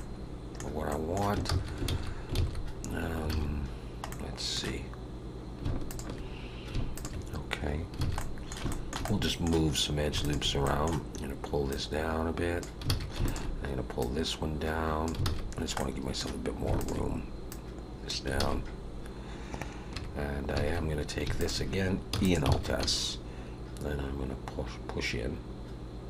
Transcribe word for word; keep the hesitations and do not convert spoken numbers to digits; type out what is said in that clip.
for what I want. Um, let's see. Okay. We'll just move some edge loops around. I'm going to pull this down a bit. I'm going to pull this one down. I just want to give myself a bit more room. This down. And I am going to take this again, E and Alt S. Then I'm going to push, push in.